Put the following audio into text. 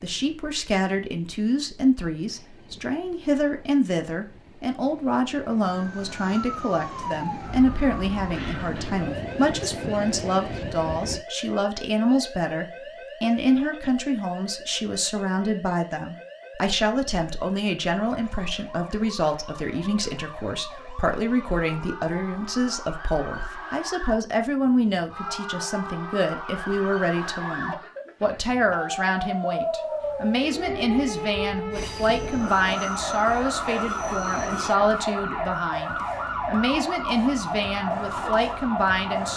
The sheep were scattered in 2s and 3s, straying hither and thither, and old Roger alone was trying to collect them, and apparently having a hard time with it. Much as Florence loved dolls, she loved animals better, and in her country homes she was surrounded by them. I shall attempt only a general impression of the result of their evening's intercourse, partly recording the utterances of Polwarth. I suppose everyone we know could teach us something good if we were ready to learn. What terrors round him wait! Amazement in his van, with flight combined, and sorrow's faded form, and solitude behind. Amazement in his van, with flight combined, and